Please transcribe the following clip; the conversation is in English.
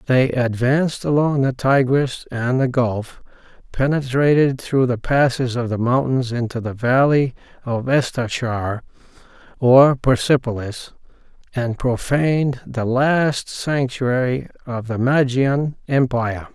They advanced along the Tigris and the Gulf, penetrated through the passes of the mountains into the valley of Estachar, or Persepolis, and profaned the last sanctuary of the Magian Empire.